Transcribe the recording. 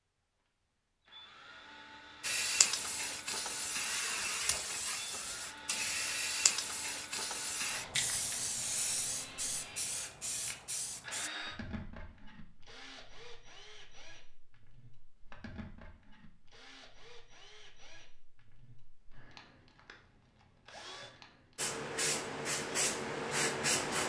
(no speech)